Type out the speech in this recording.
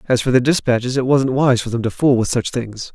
As for the dispatches, it wasn't wise for them to fool with such things.